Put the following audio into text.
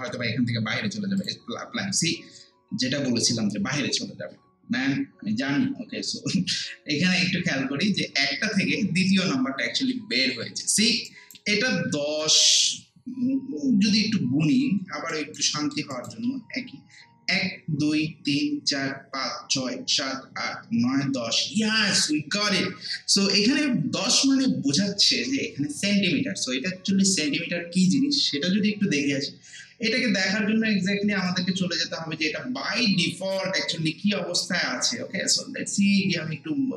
হয়তো বা এখান থেকে বাইরে চলে যাবে প্ল্যান সি যেটা বলেছিলাম যে বাইরে চলে যাবে ম্যাম আমি জানি ওকে সো এখানে একটু খেয়াল করি যে একটা থেকে দ্বিতীয় নাম্বারটা অ্যাকচুয়ালি বের হয়েছে সি এটা 10 যদি একটু গুনি আবার একটু শান্তি হওয়ার জন্য একই 1 2 3 4 5 6 7 8 9 10 yes we got it so এখানে 10 মানে বোঝাচ্ছে যে এখানে সেন্টিমিটার সো এটা অ্যাকচুয়ালি সেন্টিমিটার কি জিনিস সেটা যদি একটু দেখে আসি এটাকে দেখার জন্য এক্স্যাক্টলি আমাদেরকে চলে যেতে হবে যে এটা বাই ডিফল্ট অ্যাকচুয়ালি কি অবস্থায় আছে ওকে সো লেটস সি আমি একটু